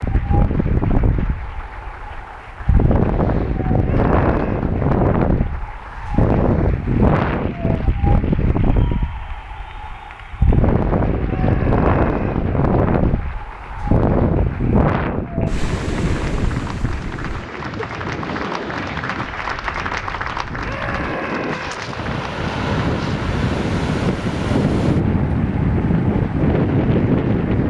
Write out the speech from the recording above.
(no speech)